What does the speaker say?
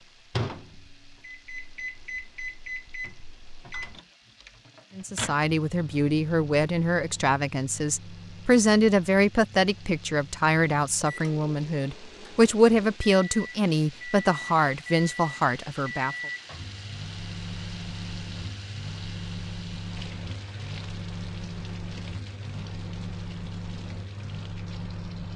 In society, with her beauty, her wit, and her extravagances, presented a very pathetic picture of tired-out, suffering womanhood, which would have appealed to any but the hard, vengeful heart of her baffled.